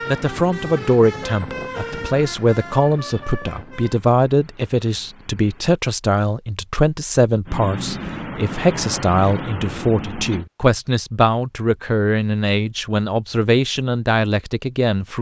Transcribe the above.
Let the front of a Doric temple, at the place where the columns of Putta, be divided, if it is to be tetrastyle, into 27 parts, if hexastyle, into 42. Question is bound to recur in an age when observation and dialectic again